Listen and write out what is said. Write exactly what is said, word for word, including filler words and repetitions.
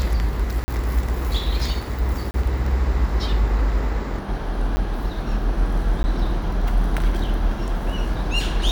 (no speech)